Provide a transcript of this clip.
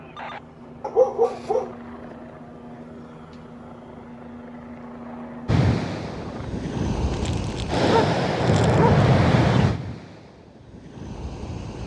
(no speech)